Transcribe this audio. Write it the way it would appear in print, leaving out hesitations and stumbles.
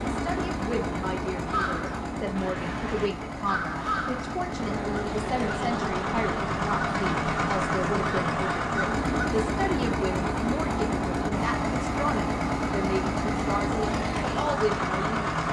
Study of women, my dear reader, said Morgan with a wink at Conrad, which fortunately the 7th century pirate did not see, else there would have been overthrown. The study of women is more difficult than that of astronomy. There may be 2 stars in it, but all women are